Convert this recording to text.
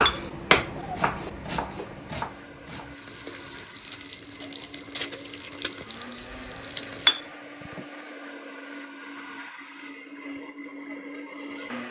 (no speech)